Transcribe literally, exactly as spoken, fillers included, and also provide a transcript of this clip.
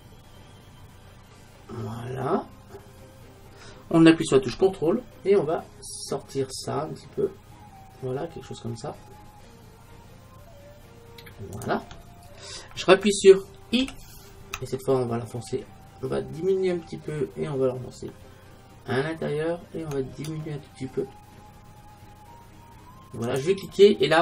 Voilà. On appuie sur la touche contrôle et on va sortir ça un petit peu. Voilà, quelque chose comme ça. Voilà. Je rappuie sur I et cette fois on va l'enfoncer. On va diminuer un petit peu et on va l'enfoncer à l'intérieur et on va diminuer un tout petit peu. Voilà, je vais cliquer et là